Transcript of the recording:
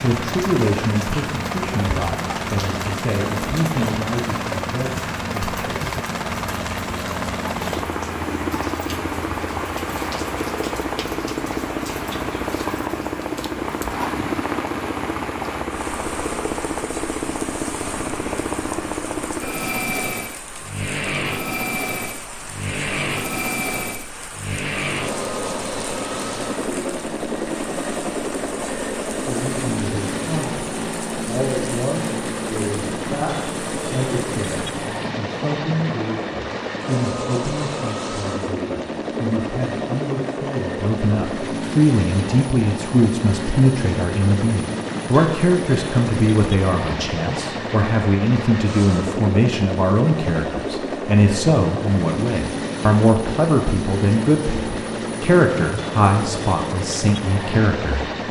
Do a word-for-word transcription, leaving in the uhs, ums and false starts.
with tribulation and persecution of God, that is to say, if anything arises from this, freely and deeply its roots must penetrate our inner being. Do our characters come to be what they are by chance, or have we anything to do in the formation of our own characters? And if so, in what way? Are more clever people than good people? Character, high, spotless, saintly character.